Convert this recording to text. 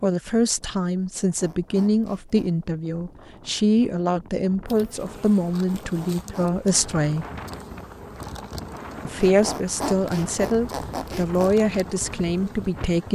For the first time since the beginning of the interview, she allowed the impulse of the moment to lead her astray. Affairs were still unsettled. The lawyer had disclaimed to be taken